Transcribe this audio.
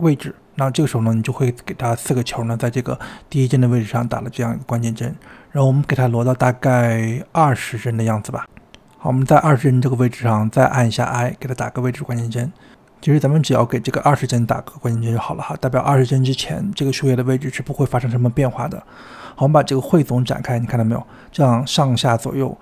位置。那这个时候呢，你就会给它4个球呢，在这个第一帧的位置上打了这样一个关键帧，然后我们给它挪到大概20帧的样子吧。好，我们在20帧这个位置上再按一下 I， 给它打个位置关键帧。其实咱们只要给这个20帧打个关键帧就好了哈，代表20帧之前这个树叶的位置是不会发生什么变化的。好，我们把这个汇总展开，你看到没有？这样上下左右